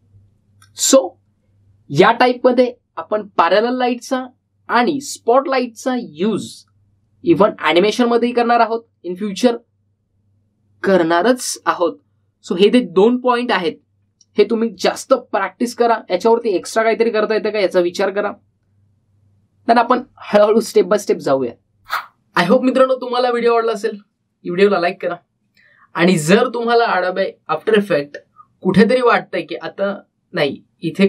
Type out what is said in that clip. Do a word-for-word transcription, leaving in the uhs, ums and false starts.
सो या टाईपमध्ये आपण पॅरलल लाईटचा आणि स्पॉटलाईटचा यूज इव्हन ॲनिमेशनमध्येही करणार आहोत, इन फ्युचर करणारच आहोत. सो हे जे दोन पॉईंट आहेत हे तुम्ही जास्त प्रॅक्टिस करा. याच्यावरती एक्स्ट्रा काहीतरी करता येतं का याचा विचार करा. तर आपण हळूहळू स्टेप बाय स्टेप जाऊया. आय होप मित्रांनो तुम्हाला व्हिडिओ आवडला असेल. व्हिडिओला लाईक करा. आणि जर तुम्हाला अडोबे आफ्टर इफेक्ट कुठेतरी वाटतंय की आता नाही इथे